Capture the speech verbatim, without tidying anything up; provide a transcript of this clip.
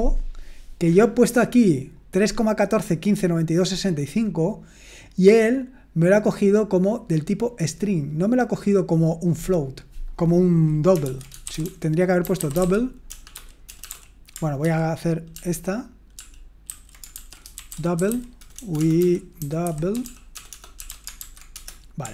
que yo he puesto aquí tres coma catorce quince noventa y dos sesenta y cinco y él me lo ha cogido como del tipo string, no me lo ha cogido como un float, como un double. Tendría que haber puesto double. Bueno, voy a hacer esta. Double, we double. Vale.